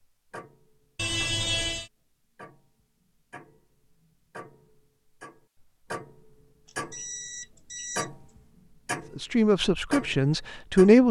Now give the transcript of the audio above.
Stream of subscriptions to enable